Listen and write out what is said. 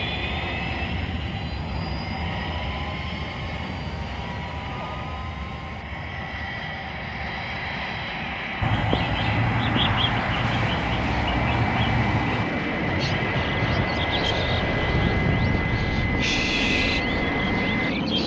(no speech)